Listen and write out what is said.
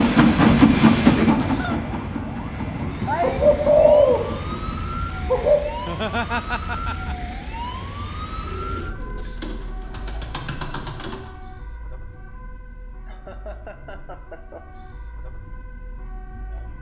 (no speech)